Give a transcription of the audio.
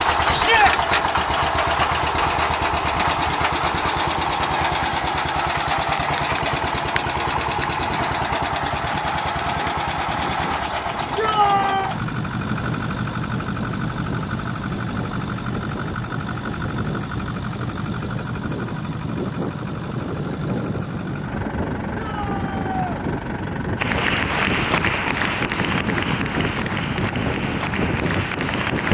Shit!